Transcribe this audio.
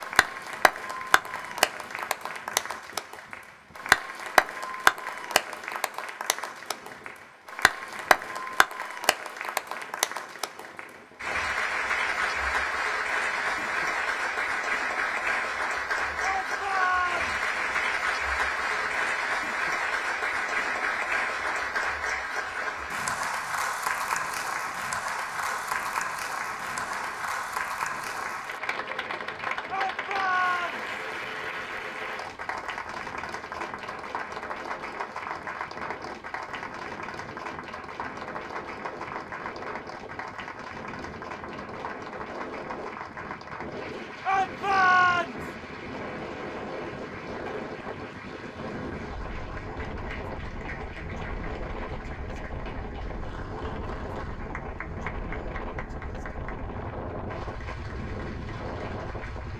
(no speech)